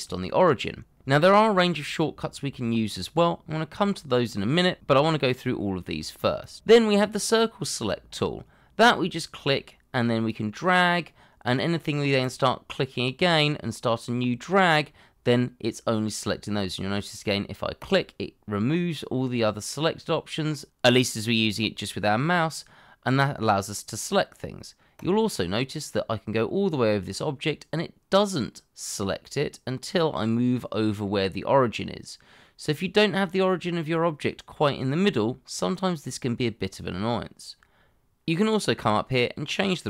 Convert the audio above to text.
on the origin. Now there are a range of shortcuts we can use as well. I'm going to come to those in a minute, but I want to go through all of these first. Then we have the circle select tool. That we just click and then we can drag, and anything we then start clicking again and start a new drag, then it's only selecting those. And you'll notice again, if I click, it removes all the other selected options, at least as we're using it just with our mouse, and that allows us to select things. You'll also notice that I can go all the way over this object and it doesn't select it until I move over where the origin is. So if you don't have the origin of your object quite in the middle, sometimes this can be a bit of an annoyance. You can also come up here and change the